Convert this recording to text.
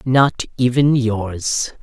Not even yours.